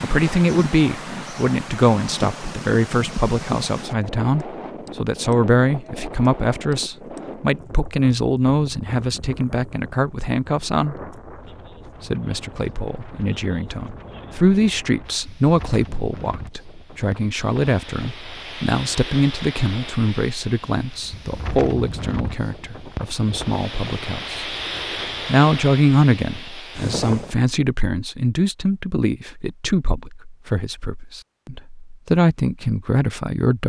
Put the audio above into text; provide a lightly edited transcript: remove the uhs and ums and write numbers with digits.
A pretty thing it would be, wouldn't it, to go and stop at the very first public house outside the town, so that Sowerberry, if he come up after us, might poke in his old nose and have us taken back in a cart with handcuffs on? Said Mr. Claypole in a jeering tone. Through these streets Noah Claypole walked, dragging Charlotte after him, now stepping into the kennel to embrace at a glance the whole external character of some small public house, now jogging on again, as some fancied appearance induced him to believe it too public for his purpose. That I think can gratify your